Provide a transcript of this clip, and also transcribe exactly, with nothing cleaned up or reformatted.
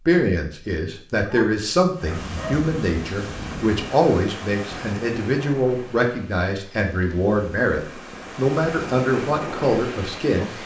Experience is that there is something, human nature, which always makes an individual recognize and reward merit, no matter under what color of skin